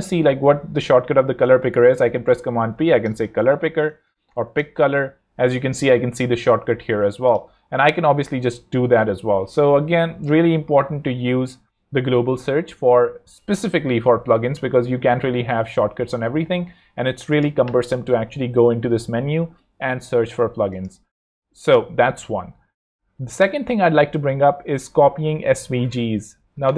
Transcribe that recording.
see like what the shortcut of the color picker is, I can press Command P, I can say color picker or pick color. As you can see, I can see the shortcut here as well. And I can obviously just do that as well. So again, really important to use the global search for specifically for plugins, because you can't really have shortcuts on everything. And it's really cumbersome to actually go into this menu and search for plugins. So that's one. The second thing I'd like to bring up is copying SVGs. Now